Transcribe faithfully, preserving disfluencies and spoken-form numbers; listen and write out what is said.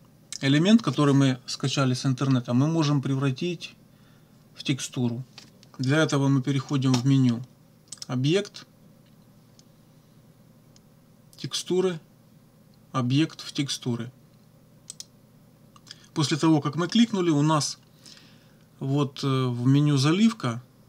элемент, который мы скачали с интернета, мы можем превратить в текстуру. Для этого мы переходим в меню «Объект», «Текстуры», «Объект в текстуры». После того, как мы кликнули, у нас вот в меню «Заливка»